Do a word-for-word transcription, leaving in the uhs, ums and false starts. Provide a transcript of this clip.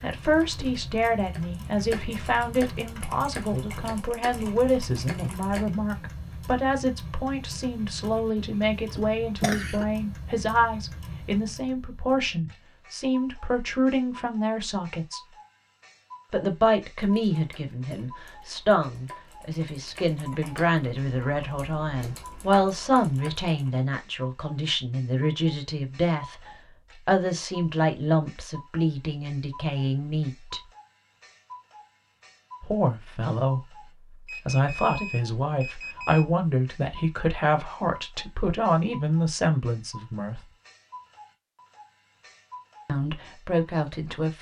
At first he stared at me as if he found it impossible to comprehend the witticism of my remark, but as its point seemed slowly to make its way into his brain, his eyes, in the same proportion, seemed protruding from their sockets. But the bite Camille had given him stung as if his skin had been branded with a red-hot iron. While some retained their natural condition in the rigidity of death, others seemed like lumps of bleeding and decaying meat. Poor fellow! As I thought of his wife, I wondered that he could have heart to put on even the semblance of mirth. Broke out into a